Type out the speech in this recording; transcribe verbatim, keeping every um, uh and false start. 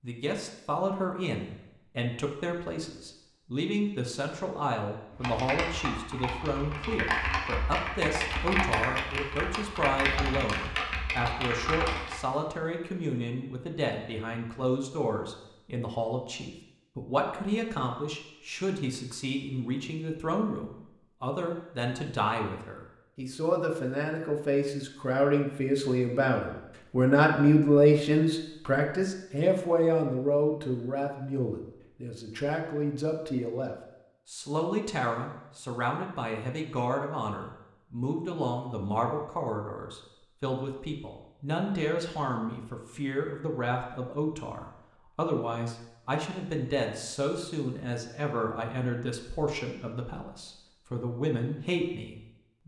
The guests followed her in and took their places, leaving the central aisle from the Hall of Chiefs to the throne clear, for up this Otar would approach his bride alone, after a short, solitary communion with the dead behind closed doors in the Hall of Chiefs. But what could he accomplish should he succeed in reaching the throne room, other than to die with her? He saw the fanatical faces crowding fiercely about him. Were not mutilations practiced halfway on the road to Rathmullen? There's a track leads up to your left. Slowly Tara, surrounded by a heavy guard of honor, moved along the marble corridors filled with people. None dares harm me for fear of the wrath of Otar. Otherwise, I should have been dead so soon as ever I entered this portion of the palace, for the women hate me.